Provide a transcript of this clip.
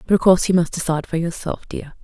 But of course you must decide for yourself, dear.